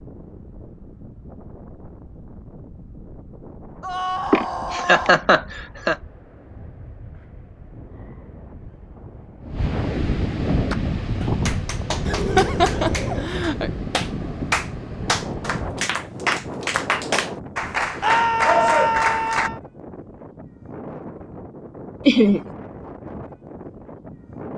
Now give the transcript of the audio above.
(no speech)